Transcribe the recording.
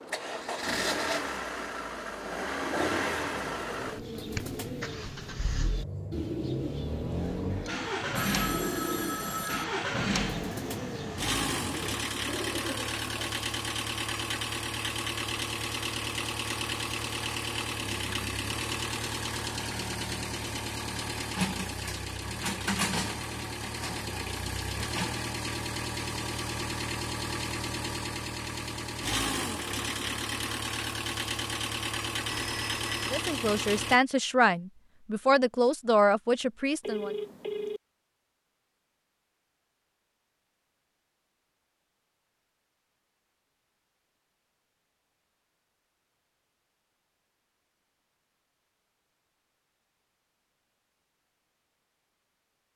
This enclosure stands a shrine, before the closed door of which a priest and one...